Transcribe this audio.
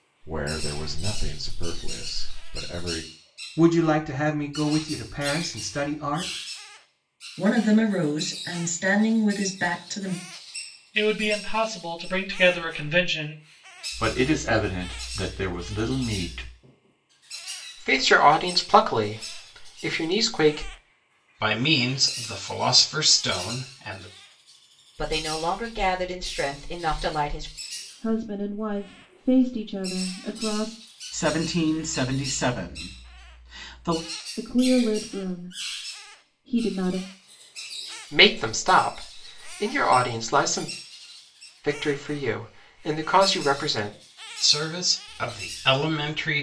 where there was nothing superfluous, but every... Would you like to have me go with you to Paris and study art? One of them arose, and standing with his back to them... It would be impossible to bring together a convention. But it is evident that there was little need to... Face your audience pluckily. If your knees quake... By means of the Philosopher's Stone and the... But they no longer gathered in strength enough to light his... Husband and wife faced each other across... 1777. The clear-lit room. He did not... Make them stop. In your audience lies some victory for you, and the cause you represent. Service of the elementary